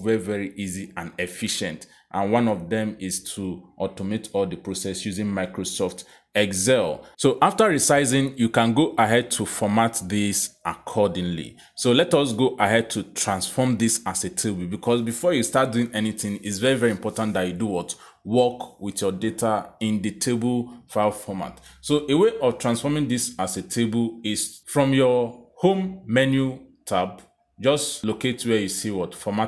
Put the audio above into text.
very, very easy and efficient. And one of them is to automate all the process using Microsoft Excel. So after resizing, you can go ahead to format this accordingly. So let us go ahead to transform this as a table, because before you start doing anything, it's very, very important that you do what? Work with your data in the table file format. So a way of transforming this as a table is from your home menu tab, just locate where you see what? Format